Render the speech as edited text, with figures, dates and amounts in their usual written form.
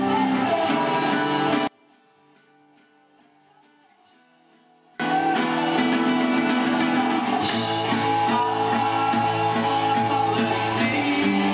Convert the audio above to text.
(no speech)